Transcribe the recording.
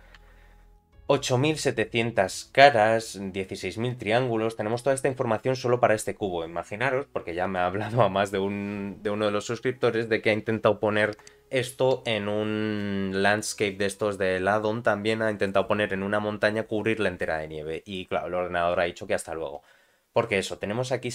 8.700 caras, 16.000 triángulos. Tenemos toda esta información solo para este cubo. Imaginaros, porque ya me ha hablado a más de uno de los suscriptores de que ha intentado poner esto en un landscape de estos del addon. También ha intentado poner en una montaña, cubrirla entera de nieve. Y claro, el ordenador ha dicho que hasta luego. Porque eso, tenemos aquí